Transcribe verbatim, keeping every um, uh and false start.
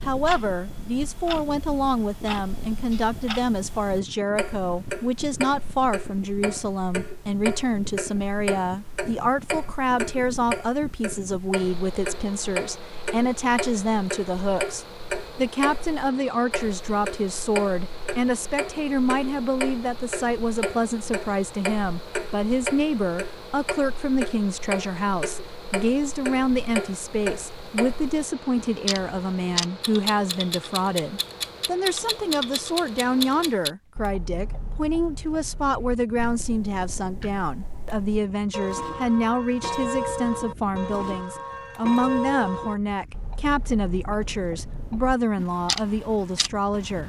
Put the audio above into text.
However, these four went along with them and conducted them as far as Jericho, which is not far from Jerusalem, and returned to Samaria. The artful crab tears off other pieces of weed with its pincers and attaches them to the hooks. The captain of the archers dropped his sword, and a spectator might have believed that the sight was a pleasant surprise to him, but his neighbor, a clerk from the king's treasure house, gazed around the empty space with the disappointed air of a man who has been defrauded. "Then there's something of the sort down yonder," cried Dick, pointing to a spot where the ground seemed to have sunk down. Of the avengers had now reached his extensive farm buildings, among them Horneck, captain of the archers, brother-in-law of the old astrologer.